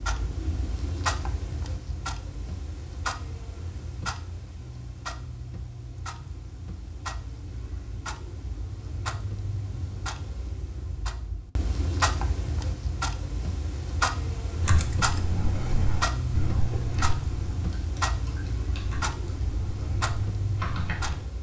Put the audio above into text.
(no speech)